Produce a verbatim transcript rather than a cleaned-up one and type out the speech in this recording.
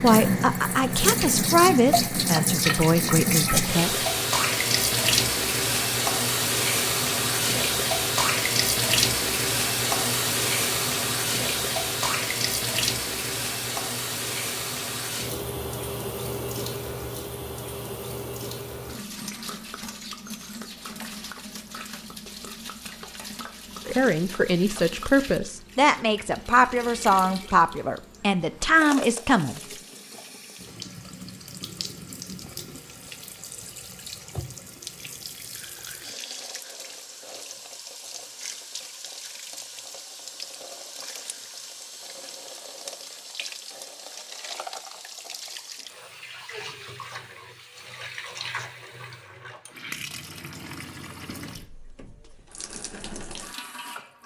Why, I, I can't describe it, answered the boy, greatly perplexed. Preparing for any such purpose. That makes a popular song popular, and the time is coming.